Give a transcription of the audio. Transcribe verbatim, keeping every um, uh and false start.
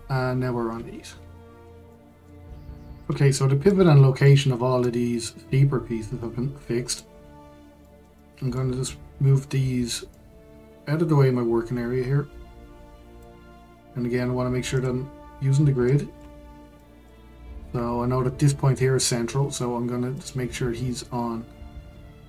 And now we're on eight. Okay, so the pivot and location of all of these steeper pieces have been fixed. I'm going to just move these out of the way of my working area here. And again, I want to make sure that I'm using the grid. So I know that this point here is central, so I'm going to just make sure he's on